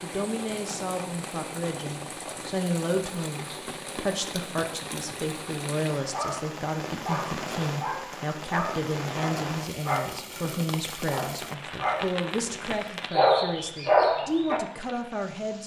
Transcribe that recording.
Domine Salvum Quac Regem, sung in low tones, touched the hearts of these faithful royalists as they thought of the infant king, now captive in the hands of his enemies, for whom this prayer was offered. The aristocrat cried furiously, "Do you want to cut off our heads